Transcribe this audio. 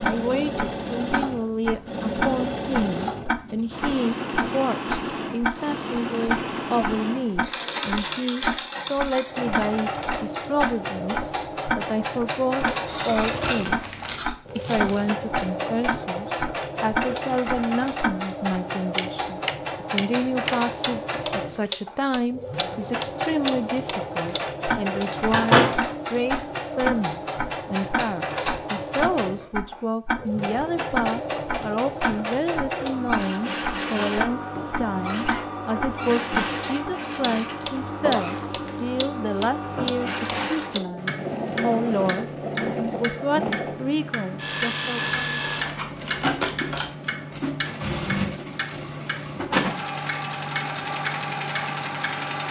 I waited continually upon him, and he watched incessantly over me, and he so led me by his providence, that I forgot all things. If I went to confessors, I could tell them nothing of my condition. To continue passive at such a time is extremely difficult, and requires great firmness and courage, as those which walk in the other path are often very little known for a length of time, as it was with Jesus Christ Himself till the last years of His life. O Lord, with what rigor dost Thou punish